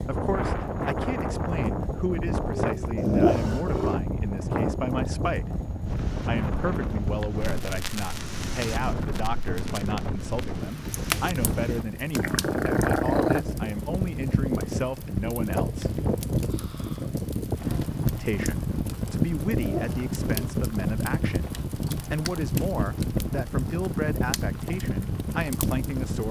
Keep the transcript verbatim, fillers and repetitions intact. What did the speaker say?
Of course, I can't explain who it is precisely that I am mortifying in this case by my spite. I am perfectly well aware that I cannot pay out the doctors by not consulting them. I know better than anyone that by all this I am only injuring myself and no one else. Temptation. To be witty at the expense of men of action. And what is more, that from ill-bred affectation I am clanking a sword